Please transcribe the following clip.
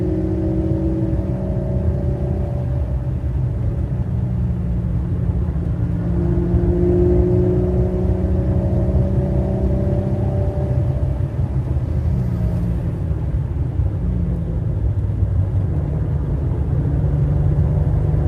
(no speech)